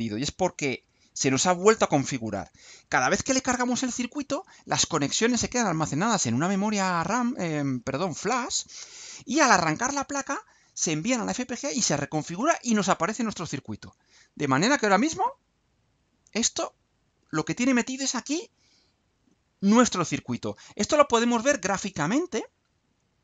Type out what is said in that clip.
Y es porque se nos ha vuelto a configurar. Cada vez que le cargamos el circuito, las conexiones se quedan almacenadas en una memoria flash, y al arrancar la placa se envían a la FPGA y se reconfigura y nos aparece nuestro circuito. De manera que ahora mismo, esto lo que tiene metido es aquí nuestro circuito. Esto lo podemos ver gráficamente